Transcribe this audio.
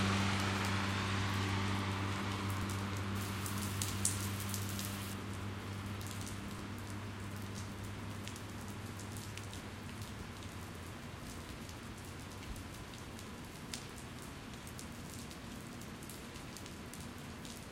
(no speech)